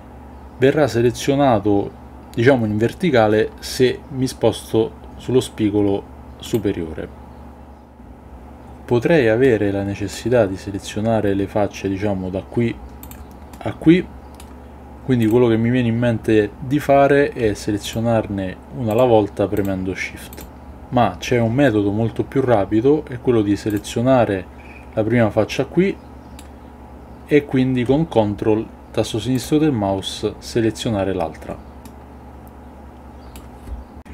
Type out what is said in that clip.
verrà selezionato, diciamo, in verticale se mi sposto sullo spigolo superiore. Potrei avere la necessità di selezionare le facce, diciamo, da qui a qui, quindi quello che mi viene in mente di fare è selezionarne una alla volta premendo Shift. Ma c'è un metodo molto più rapido, è quello di selezionare la prima faccia qui e quindi con CTRL, tasto sinistro del mouse, selezionare l'altra.